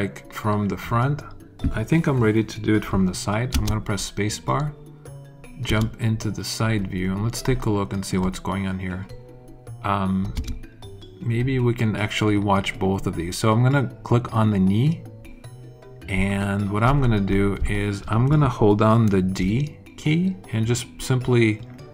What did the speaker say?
like from the front. I think I'm ready to do it from the side. I'm gonna press spacebar, jump into the side view, and let's take a look and see what's going on here. Maybe we can actually watch both of these. So I'm gonna click on the knee, and what I'm gonna do is I'm gonna hold down the D key and just simply